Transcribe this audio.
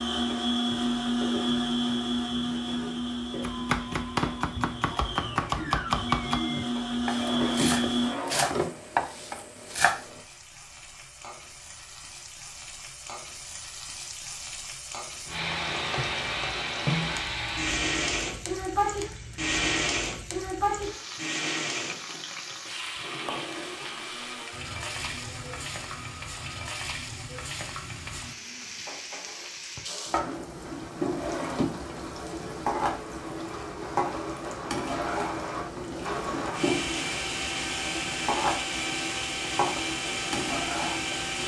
(no speech)